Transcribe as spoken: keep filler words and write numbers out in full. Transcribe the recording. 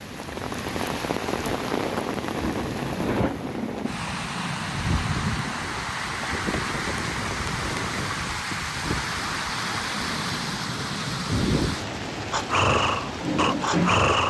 Come on.